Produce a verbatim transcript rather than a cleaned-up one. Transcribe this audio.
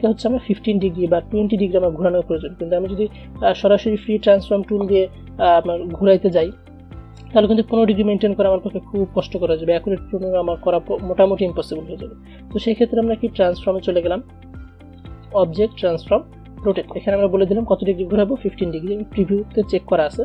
হচ্ছে আমার fifteen degree বা টোয়েন্টি ডিগ্রি আমার ঘোরানোর প্রয়োজন। কিন্তু আমি যদি সরাসরি ফ্রি ট্রান্সফর্ম টুল দিয়ে আমার ঘুরাইতে যাই তাহলে কিন্তু পনেরো ডিগ্রি মেনটেন করা আমার পক্ষে খুব কষ্ট করা যাবে, অ্যাকুরেট পনেরো আমার করা মোটামুটি ইম্পসিবল হয়ে যাবে। তো সেই ক্ষেত্রে আমরা কি ট্রান্সফর্মে চলে গেলাম, অবজেক্ট ট্রান্সফর্ম রোটেট, এখানে আমরা বলে দিলাম কত ডিগ্রি ঘোরাবো, ফিফটিন ডিগ্রি। প্রিভিউতে চেক করা আছে,